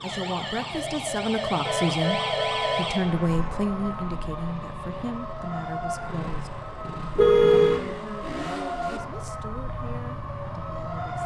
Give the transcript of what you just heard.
I shall want breakfast at 7 o'clock, Susan. He turned away, plainly indicating that for him the matter was closed. Is Miss Stewart here?